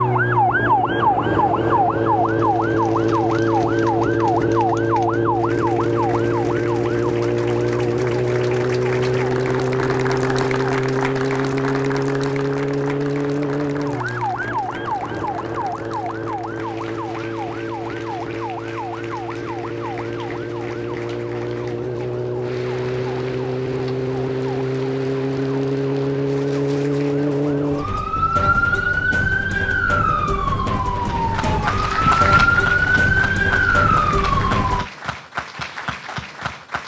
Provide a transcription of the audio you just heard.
(no speech)